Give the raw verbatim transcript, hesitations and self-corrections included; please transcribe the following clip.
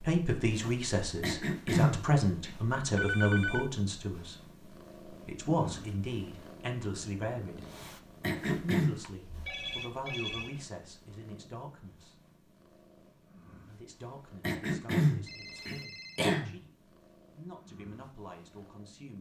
shape of these recesses is at present a matter of no importance to us. It was, indeed, endlessly varied, endlessly, for the value of a recess is in its darkness, and its darkness disguises its form, cheap, not to be monopolised or consumed.